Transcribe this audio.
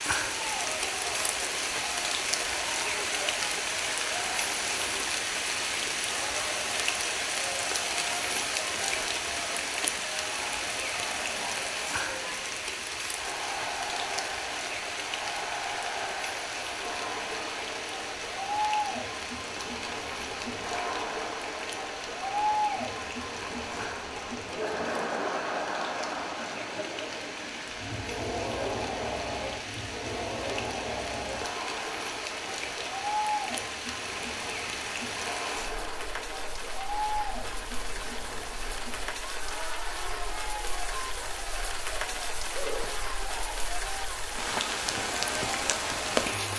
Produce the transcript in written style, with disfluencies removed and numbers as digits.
(no speech)